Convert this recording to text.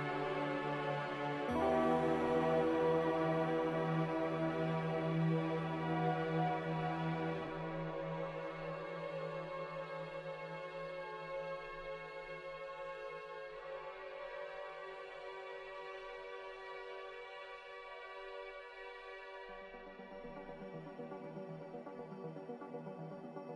(no speech)